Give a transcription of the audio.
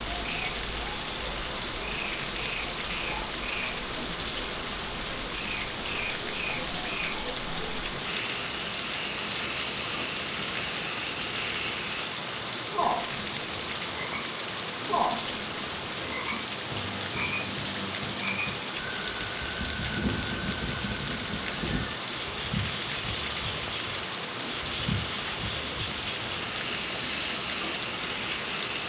(no speech)